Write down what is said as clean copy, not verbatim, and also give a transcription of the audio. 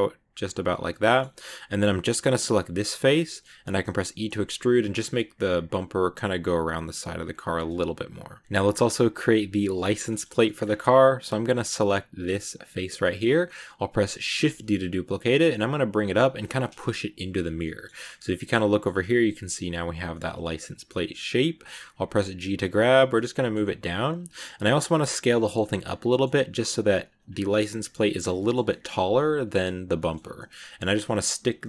just about like that. And then I'm just going to select this face, and I can press E to extrude and just make the bumper kind of go around the side of the car a little bit more. Now let's also create the license plate for the car. So I'm going to select this face right here. I'll press Shift D to duplicate it, and I'm going to bring it up and kind of push it into the mirror. So if you kind of look over here, you can see now we have that license plate shape. I'll press G to grab. We're just going to move it down. And I also want to scale the whole thing up a little bit just so that the license plate is a little bit taller than the bumper. And I just want to stick